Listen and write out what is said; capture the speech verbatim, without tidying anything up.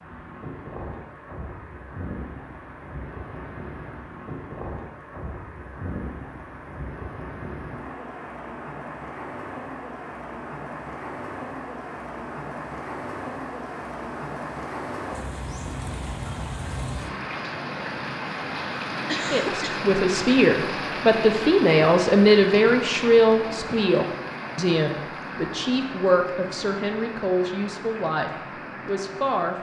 With a spear, but the females emit a very shrill squeal. The chief work of Sir Henry Cole's useful life was far